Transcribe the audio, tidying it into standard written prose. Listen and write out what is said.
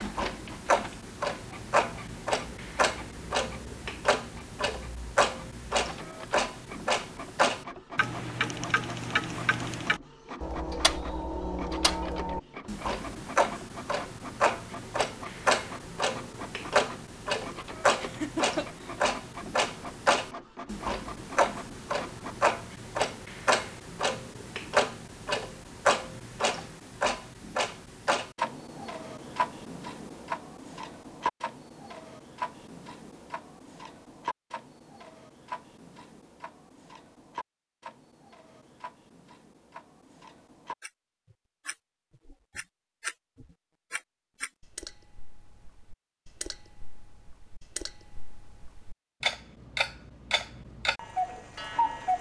(no speech)